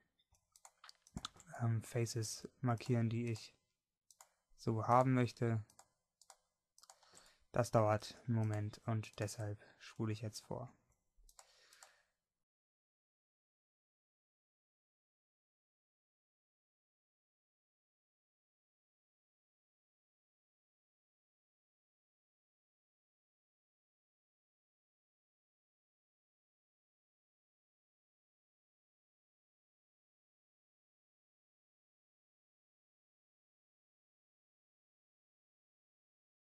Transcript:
Faces markieren, die ich so haben möchte. Das dauert einen Moment und deshalb spule ich jetzt vor.